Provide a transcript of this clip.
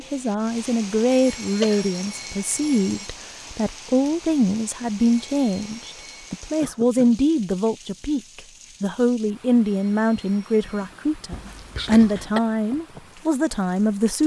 his eyes in a great radiance, perceived that all things had been changed. The place was indeed the Vulture Peak, the holy Indian mountain Gridhrakota, and the time was the time of the